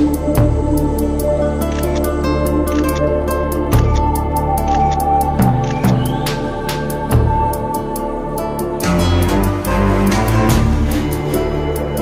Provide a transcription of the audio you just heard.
(no speech)